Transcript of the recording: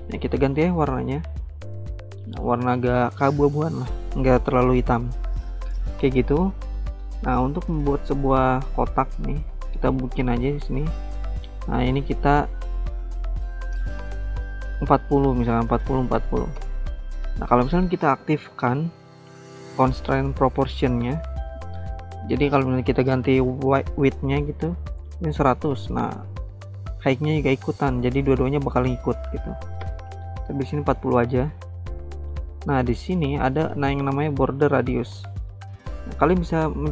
Nah, kita ganti ya warnanya. Nah, warna agak keabu-abuan lah, nggak terlalu hitam kayak gitu. Nah, untuk membuat sebuah kotak nih, kita bikin aja di sini. Nah, ini kita 40, misalnya 40. Nah, kalau misalnya kita aktifkan constraint proportionnya, jadi kalau misalnya kita ganti width-nya gitu, ini 100. Nah, height-nya juga ikutan, jadi dua-duanya bakal ikut gitu. Tapi di sini 40 aja. Nah, di sini ada yang namanya border radius. Nah, kalian bisa